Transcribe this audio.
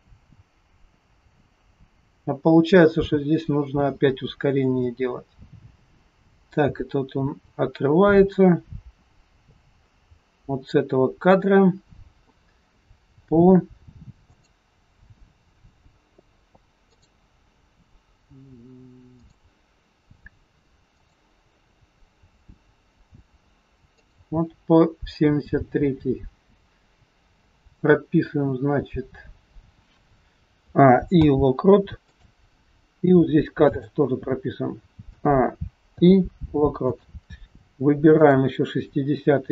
А получается, что здесь нужно опять ускорение делать. Так, и тут он отрывается вот с этого кадра по вот по 73. Прописываем, значит, и локрот. И вот здесь кадр тоже прописан. И локрот. Выбираем еще 60-й.